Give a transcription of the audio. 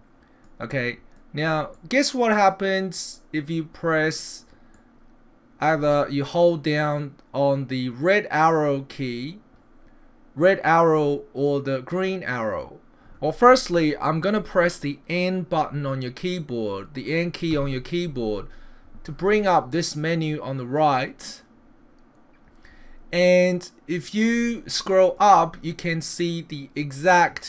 Okay, now guess what happens if you press either you hold down on the red arrow key, red arrow or the green arrow. Well, firstly, I'm gonna press the N button on your keyboard, the N key on your keyboard, to bring up this menu on the right. And if you scroll up, you can see the exact